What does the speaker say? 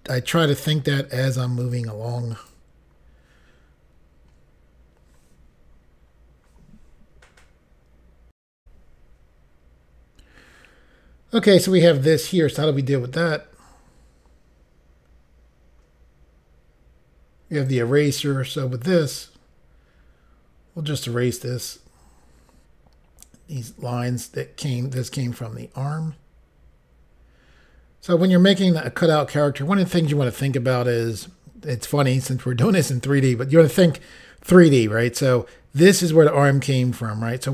try to think that as I'm moving along. Okay, so we have this here. So how do we deal with that? We have the eraser. So with this, we'll just erase this. These lines that this came from the arm. So when you're making a cutout character, one of the things you want to think about is, it's funny since we're doing this in 3D, but you want to think 3D, right? So this is where the arm came from, right? So